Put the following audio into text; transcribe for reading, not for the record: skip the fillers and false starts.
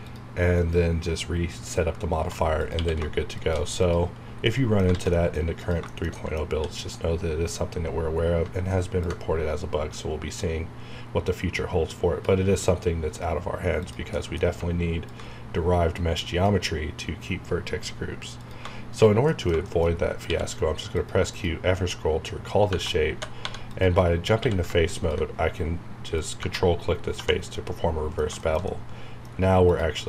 and then just reset up the modifier, and then you're good to go. So if you run into that in the current 3.0 builds, just know that it is something that we're aware of and has been reported as a bug, so we'll be seeing what the future holds for it. But it is something that's out of our hands, because we definitely need derived mesh geometry to keep vertex groups. So in order to avoid that fiasco, I'm just going to press Q, ever scroll to recall this shape, and by jumping to face mode, I can just control click this face to perform a reverse bevel. Now we're actually